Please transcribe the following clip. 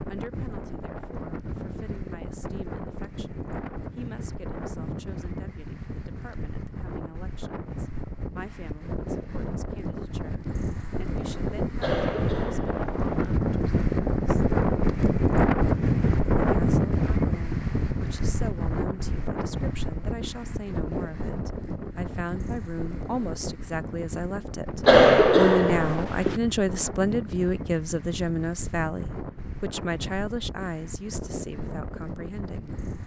Under penalty, therefore, of forfeiting my esteem and affection, he must get himself chosen deputy for the department at the coming elections; my family would support his candidature, and we should then have to be the husband of all our winters and carols. The castle of Carloraine, which is so well known to you by description, that I shall say no more of it, I found my room almost exactly as I left it, only now I can enjoy the splendid view it gives of the Gemenos valley, which my childish eyes used to see without comprehending.